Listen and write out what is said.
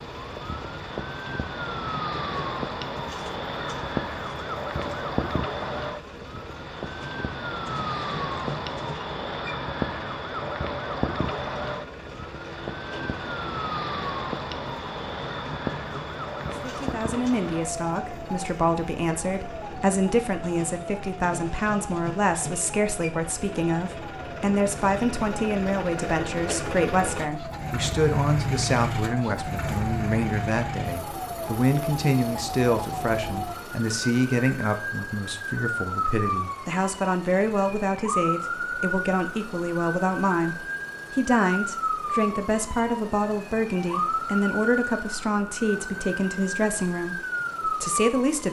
In India stock, Mr. Balderby answered, as indifferently as if 50,000 pounds more or less was scarcely worth speaking of. And there's 25 in railway debentures, Great Western. We stood on to the southward and westward during the remainder of that day, the wind continuing still to freshen, and the sea getting up with most fearful rapidity. The house got on very well without his aid. It will get on equally well without mine. He dined, drank the best part of a bottle of Burgundy, and then ordered a cup of strong tea to be taken to his dressing room. To say the least of